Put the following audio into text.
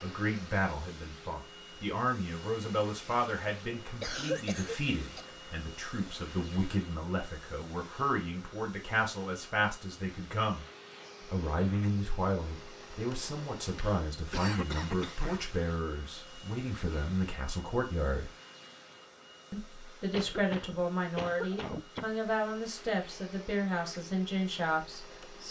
A great battle had been fought. The army of Rosabella's father had been completely defeated, and the troops of the wicked Malefica were hurrying toward the castle as fast as they could come. Arriving in the twilight, they were somewhat surprised to find a number of torchbearers waiting for them in the castle courtyard. The discreditable minority hung about on the steps of the beer houses and gin shops,